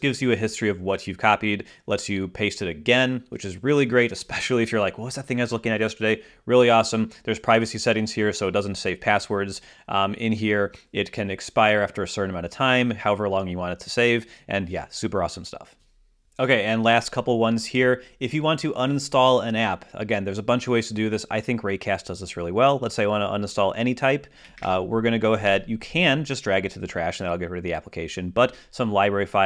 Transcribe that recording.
gives you a history of what you've copied, lets you paste it again, which is really great, especially if you're like, what was that thing I was looking at yesterday? Really awesome. There's privacy settings here, so it doesn't save passwords in here. It can expire after a certain amount of time, however long you want it to save, and yeah, super awesome stuff. Okay, and last couple ones here. If you want to uninstall an app, again, there's a bunch of ways to do this. I think Raycast does this really well. Let's say I want to uninstall any type. We're going to go ahead. You can just drag it to the trash and that'll get rid of the application, but some library files